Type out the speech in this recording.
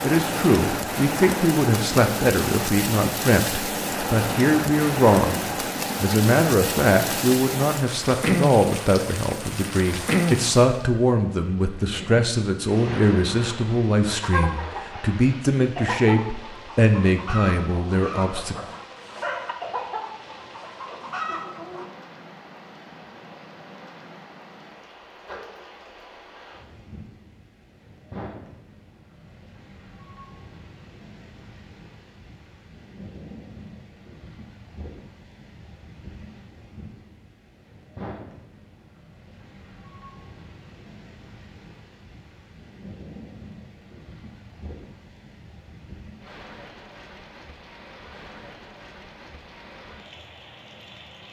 It is true, we think we would have slept better if we had not dreamt, but here we are wrong. As a matter of fact, we would not have slept at all without the help of the dream. It sought to warm them with the stress of its own irresistible life stream, to beat them into shape and make pliable their obstacles.